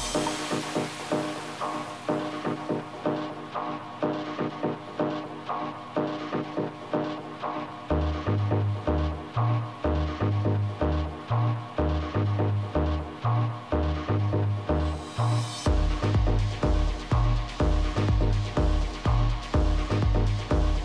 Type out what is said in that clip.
(no speech)